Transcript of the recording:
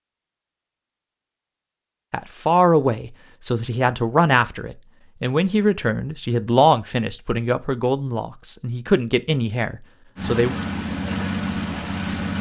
far away so that he had to run after it, and when he returned, she had long finished putting up her golden locks, and he couldn't get any hair, so they